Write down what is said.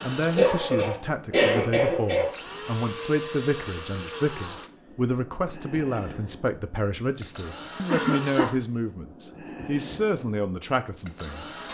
and there he pursued his tactics of the day before, and went straight to the vicarage and its vicar, with a request to be allowed to inspect the parish registers. Let me know of his movements. He's certainly on the track of something.